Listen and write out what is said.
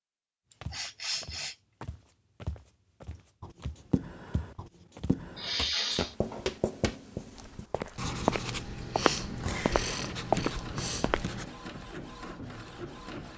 (no speech)